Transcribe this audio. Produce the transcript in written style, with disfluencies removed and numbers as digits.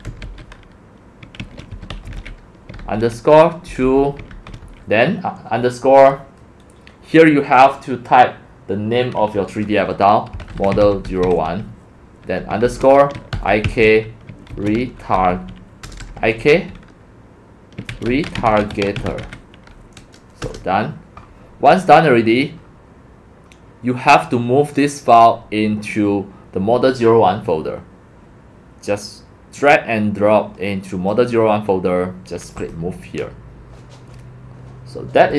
underscore true, then underscore. Here you have to type the name of your 3D avatar, model 01, then underscore IK retargeter. So done. Once done already, you have to move this file into the model 01 folder. Just drag and drop into model 01 folder, just click move here. So that is